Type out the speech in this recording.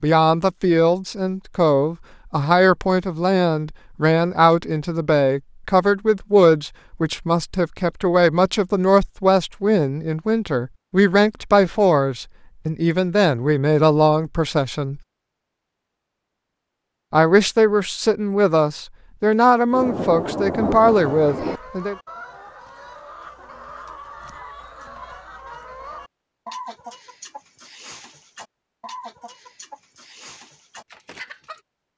Beyond the fields and cove, a higher point of land ran out into the bay, covered with woods which must have kept away much of the northwest wind in winter. We ranked by 4s, and even then we made a long procession. I wish they were sittin' with us. They're not among folks they can parley with.